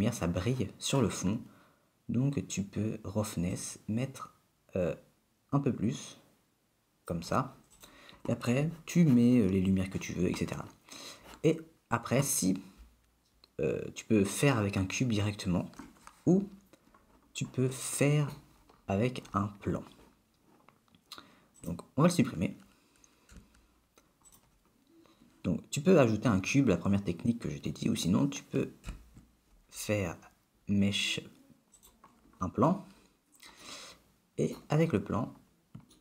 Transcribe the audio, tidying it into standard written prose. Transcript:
lumière, ça brille sur le fond. Donc tu peux roughness mettre un peu plus, comme ça. Et après, tu mets les lumières que tu veux, etc. Et après, si tu peux faire avec un cube directement, ou tu peux faire avec un plan. Donc on va le supprimer. Donc tu peux ajouter un cube, la première technique que je t'ai dit, ou sinon tu peux faire mesh un plan. Et avec le plan,